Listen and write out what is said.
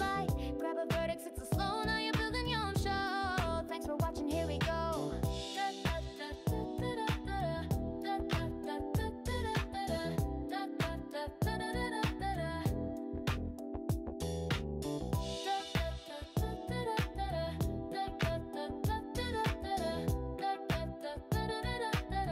fight. Grab a verdict, it's a slow, now you're building your own show. Thanks for watching, here we go.